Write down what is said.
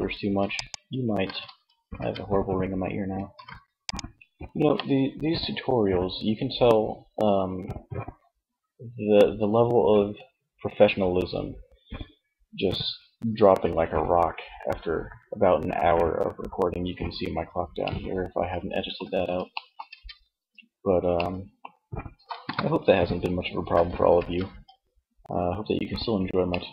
whispers too much, you might. I have a horrible ring in my ear now. You know, these tutorials, you can tell the level of professionalism just dropping like a rock after about an hour of recording. You can see my clock down here if I haven't edited that out. But I hope that hasn't been much of a problem for all of you. I hope that you can still enjoy my